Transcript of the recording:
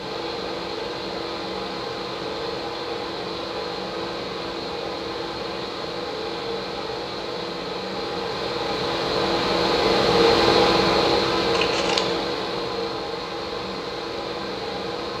(no speech)